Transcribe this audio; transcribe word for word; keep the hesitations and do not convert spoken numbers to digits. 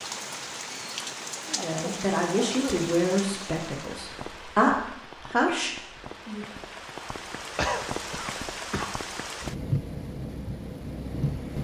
Uh, but I guess you could wear spectacles. Ah, hush.